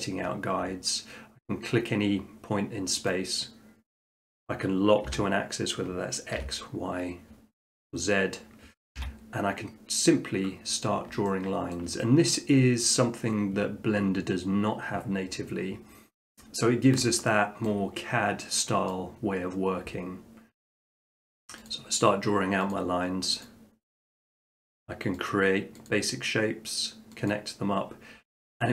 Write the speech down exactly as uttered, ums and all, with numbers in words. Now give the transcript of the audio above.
out guides. I can click any point in space. I can lock to an axis, whether that's X, Y, or Z, and I can simply start drawing lines. And this is something that Blender does not have natively. So it gives us that more C A D style way of working. So I start drawing out my lines. I can create basic shapes, connect them up.